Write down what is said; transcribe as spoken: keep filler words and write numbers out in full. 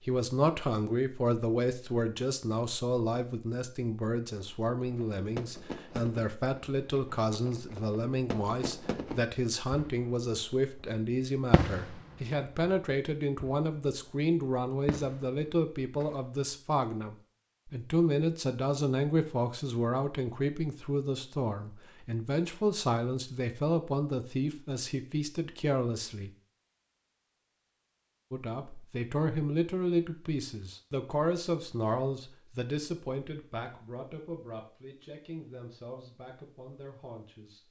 He was not hungry, for the wastes were just now so alive with nesting birds and swarming lemmings, and their fat little cousins, the lemming mice, that his hunting was a swift and easy matter. He had penetrated into one of the screened runways of the little people of the sphagnum. In two minutes a dozen angry foxes were out and creeping through the storm. In vengeful silence they fell upon the thief as he feasted carelessly. Put up, they tore him literally to pieces. The chorus of snarls the disappointed pack brought up abruptly, checking themselves back upon their haunches.